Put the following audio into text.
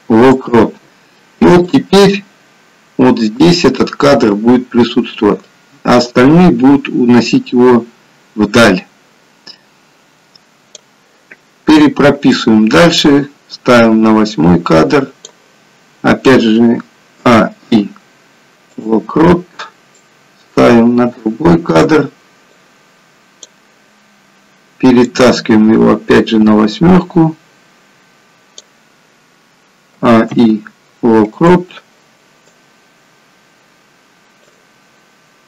work. И вот теперь вот здесь этот кадр будет присутствовать, а остальные будут уносить его вдаль. Перепрописываем дальше, ставим на 8 кадр, опять же А и work, ставим на другой кадр, перетаскиваем его опять же на 8, А и work,